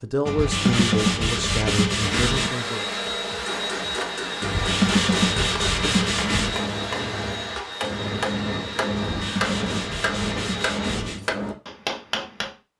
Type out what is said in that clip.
The Delaware streams were scattered in rivers.